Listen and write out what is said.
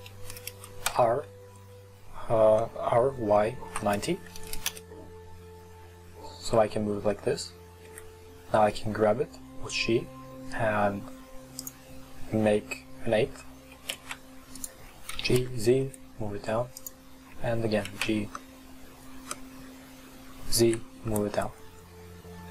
RY90. So I can move it like this. Now I can grab it with G and make an 8. G, Z, move it down, and again G, Z, move it down.